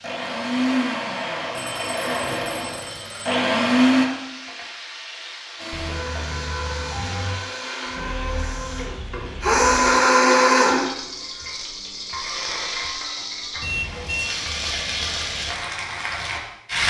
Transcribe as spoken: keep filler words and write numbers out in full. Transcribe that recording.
(no speech)